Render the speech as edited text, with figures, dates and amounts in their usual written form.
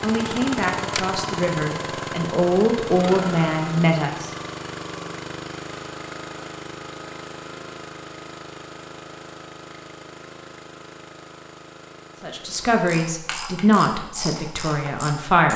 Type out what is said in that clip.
When we came back across the river, an old man met us. Such discoveries did not set Victoria on fire.